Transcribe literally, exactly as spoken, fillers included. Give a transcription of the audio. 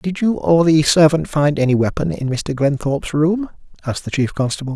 "Did you or the servant find any weapon in Mister Glenthorpe's room?" asked the Chief Constable.